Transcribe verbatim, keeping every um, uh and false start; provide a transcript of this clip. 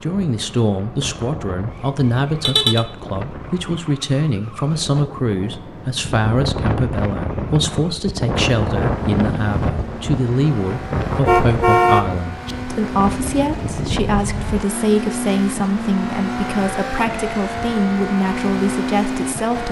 During the storm, the squadron of the Navituk Yacht Club, which was returning from a summer cruise as far as Campobello, was forced to take shelter in the harbour to the leeward of Pocock Island. An office yet? She asked for the sake of saying something and because a practical theme would naturally suggest itself to